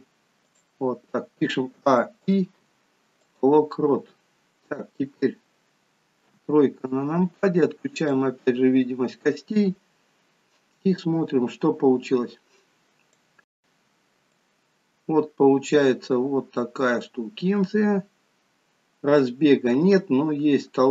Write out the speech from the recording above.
Вот так, пишем А и локрот. Так, теперь тройка на нампаде. Отключаем опять же видимость костей. И смотрим, что получилось. Вот получается вот такая штукенция. Разбега нет, но есть толщина.